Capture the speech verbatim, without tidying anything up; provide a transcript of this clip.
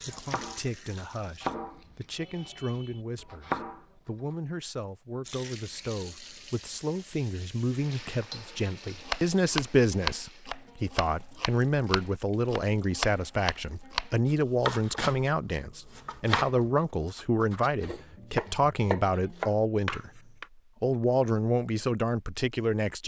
The clock ticked in a hush. The chickens droned in whispers. The woman herself worked over the stove, with slow fingers moving the kettles gently. Business is business, he thought, and remembered with a little angry satisfaction Anita Waldron's coming out dance, and how the Runkles, who were invited, kept talking about it all winter. Old Waldron won't be so darn particular next